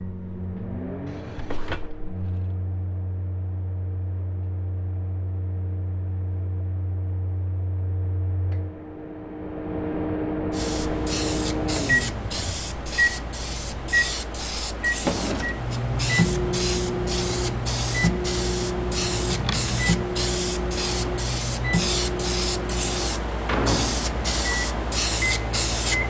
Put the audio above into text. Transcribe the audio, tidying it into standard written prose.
(no speech)